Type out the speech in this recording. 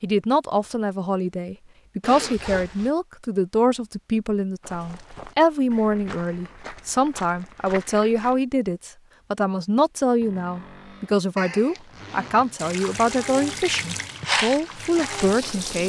He did not often have a holiday, because he carried milk to the doors of the people in the town, every morning early. Sometime I will tell you how he did it, but I must not tell you now, because if I do, I can't tell you about their going fishing. A bowl full of birds and cake